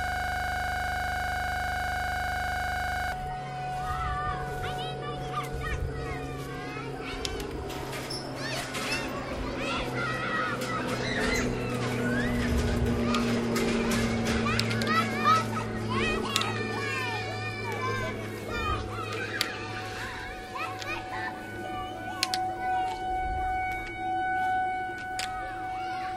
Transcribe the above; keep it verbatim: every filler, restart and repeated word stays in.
(no speech)